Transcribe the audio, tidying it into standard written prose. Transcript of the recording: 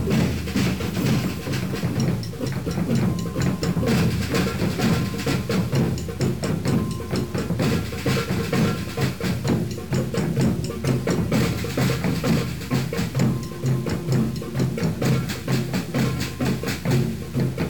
(no speech)